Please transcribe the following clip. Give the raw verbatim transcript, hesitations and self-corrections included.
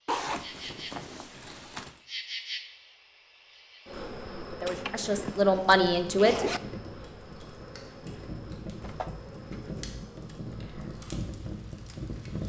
There was precious little money into it.